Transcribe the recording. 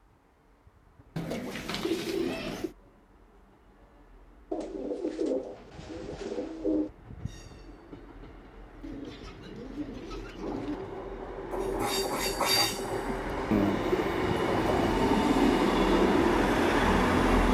(no speech)